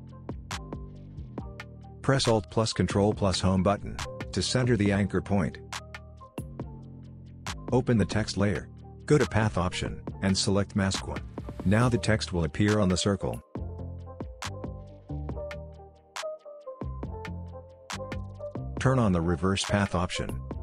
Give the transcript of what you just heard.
Press Alt plus Ctrl plus Home button to center the anchor point. Open the text layer. Go to Path option, and select Mask 1. Now the text will appear on the circle. Turn on the Reverse Path option.